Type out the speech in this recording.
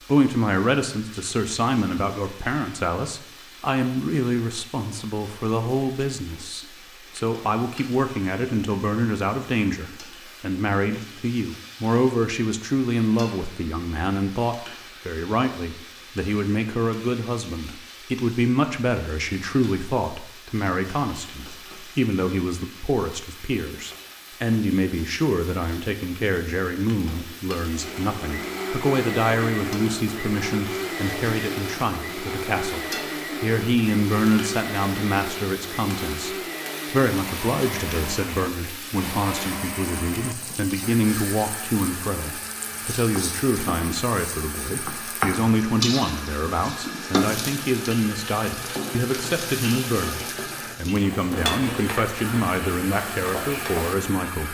Owing to my reticence to Sir Simon about your parents, Alice, I am really responsible for the whole business. So I will keep working at it until Bernard is out of danger and married to you." Moreover, she was truly in love with the young man and thought, very rightly, that he would make her a good husband. It would be much better, she truly thought, to marry Coniston, even though he was the poorest of peers. And you may be sure that I am taking care Jerry Moon learns nothing. Took away the diary with Lucy's permission and carried it in triumph to the castle. Here he and Bernard sat down to master its contents. "Very much obliged to her," said Bernard, when Coniston concluded reading, and beginning to walk to and fro. "To tell you the truth, I am sorry for the boy. He is only 21, thereabouts, and I think he has been misguided. You have accepted him as Bernard, and when you come down, you can question him either in that character or as Michael.